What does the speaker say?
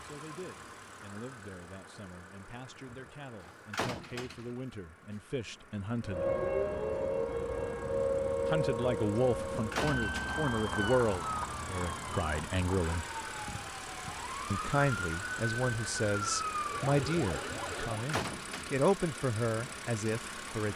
So they did, and lived there that summer, and pastured their cattle, and cut hay for the winter, and fished and hunted. Hunted like a wolf from corner to corner of the world, Eric cried angrily. And kindly, as one who says, "My dear, come in." It opened for her as if for a